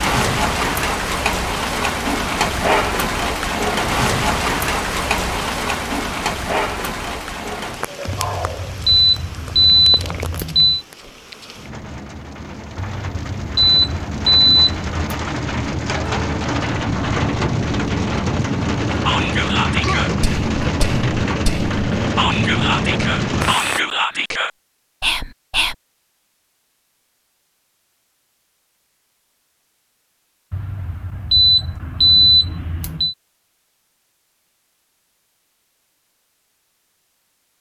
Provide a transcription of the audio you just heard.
(no speech)